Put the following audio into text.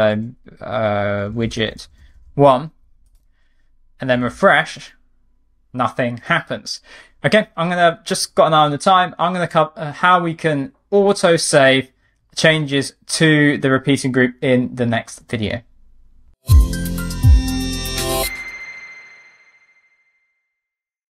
widget 1 and then refresh, nothing happens. Okay, I'm going to just got an eye on the time. I'm going to cover how we can auto save changes to the repeating group in the next video.